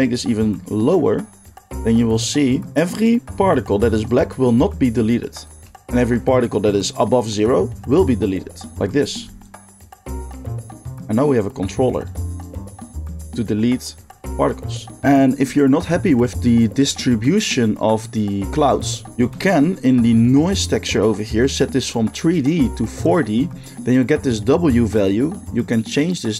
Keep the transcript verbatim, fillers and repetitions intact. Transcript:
make this even lower, then you will see every particle that is black will not be deleted. And every particle that is above zero will be deleted, like this. And now we have a controller to delete particles. And if you're not happy with the distribution of the clouds, you can, in the noise texture over here, set this from three D to four D. Then you get this W value. You can change this